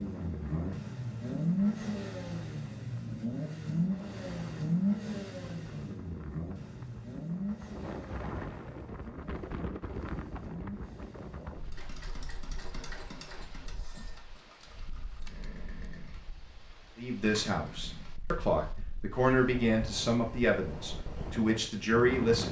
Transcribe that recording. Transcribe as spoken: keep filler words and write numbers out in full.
Leave this house. Four o'clock, the coroner began to sum up the evidence, to which the jury listened.